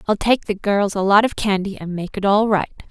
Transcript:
I'll take the girls a lot of candy and make it all right.